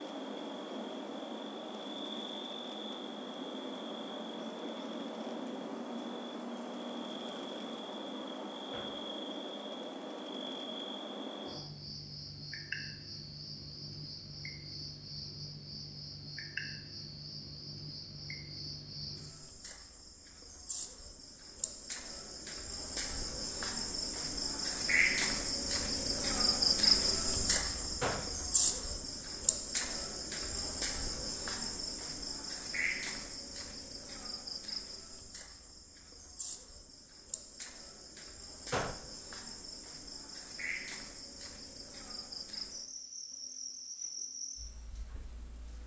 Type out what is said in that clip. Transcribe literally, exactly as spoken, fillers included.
(no speech)